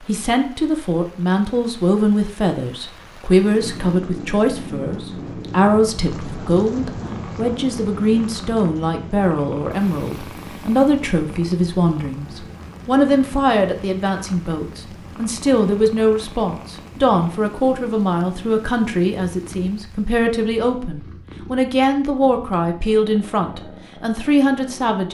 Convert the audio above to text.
He sent to the fort mantles woven with feathers, quivers covered with choice furs, arrows tipped with gold, wedges of a green stone like beryl or emerald, and other trophies of his wanderings. One of them fired at the advancing boats, and still there was no response. On for a quarter of a mile through a country, as it seems, comparatively open, when again the war cry pealed in front, and 300 savages